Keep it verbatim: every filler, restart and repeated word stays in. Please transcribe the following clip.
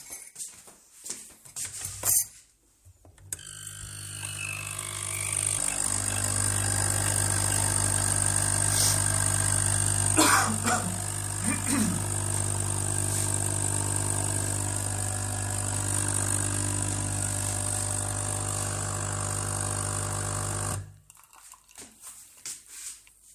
(no speech)